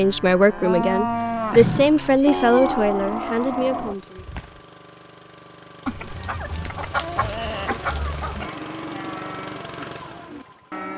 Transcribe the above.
arranged my workroom again, this same friendly fellow toiler handed me a poem to read.